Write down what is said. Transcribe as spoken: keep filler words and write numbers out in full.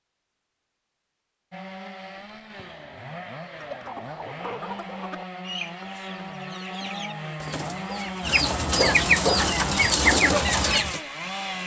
(no speech)